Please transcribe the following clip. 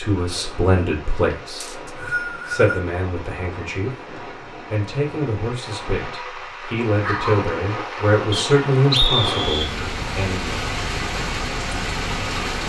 "To a splendid place," said the man with the handkerchief, and taking the horse's bit, he led to Tilbury, where it was certainly impossible to